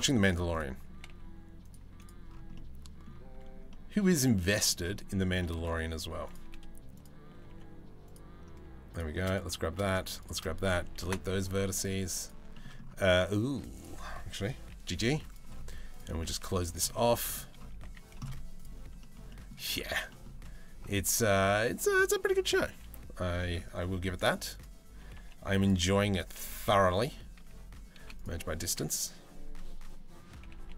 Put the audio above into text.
watching The Mandalorian. Who is invested in The Mandalorian as well? There we go. Let's grab that. Let's grab that. Delete those vertices. Ooh. Actually, GG. And we'll just close this off. Yeah. It's a pretty good show. I will give it that. I'm enjoying it thoroughly. Merge by distance.